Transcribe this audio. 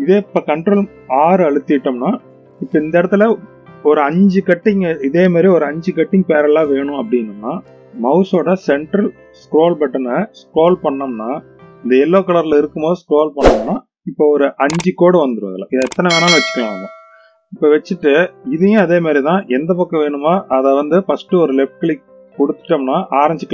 இதே இப்போ Ctrl R அழுத்திட்டோம்னா இப்போ இந்த இடத்துல ஒரு 5 கட்டிங் இதே மாதிரி ஒரு 5 கட்டிங் பேரலா வேணும் அப்படின்னா மவுஸோட சென்ட்ரல் ஸ்க்ரோல் பட்டனை ஸ்க்ரோல் பண்ணோம்னா இந்த எல்லோ கலர்ல இருக்கும்போது ஸ்க்ரோல் பண்ணோம்னா இப்போ ஒரு 5 கோடு வந்துடும். அதில் இதை எத்தனை வேணாலும் வச்சுக்கலாம். இப்போ வச்சுட்டு இதையும் அதே மாதிரி தான் எந்த பக்கம் வேணுமோ அதை வந்து ஃபர்ஸ்ட் ஒரு லெஃப்ட் கிளிக் கொடுத்துட்டோம்னா ஆரஞ்சு